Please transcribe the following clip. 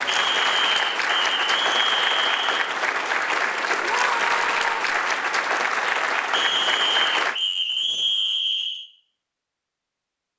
(no speech)